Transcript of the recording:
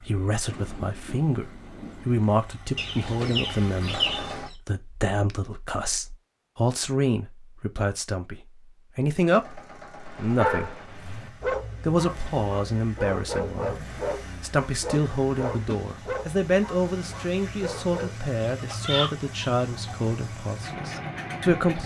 He wrestled with my finger. He remarked the tip and holding of the member. "The damned little cuss." "All serene," replied Stumpy. "Anything up?" "Nothing." There was a pause, an embarrassing one. Stumpy still holding the door. As they bent over the strangely assorted pair, they saw that the child was cold and pulseless. To a complete